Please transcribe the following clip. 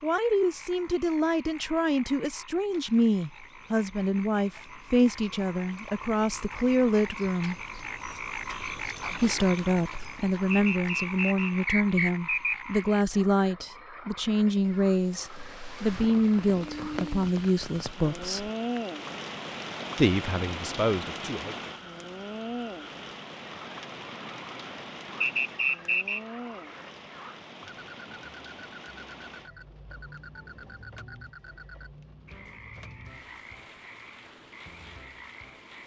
Why do you seem to delight in trying to estrange me?" Husband and wife faced each other across the clear lit room. He started up, and the remembrance of the morning returned to him. The glassy light, the changing rays, the beaming gilt upon the useless books. Steve, having disposed of 2 eggs.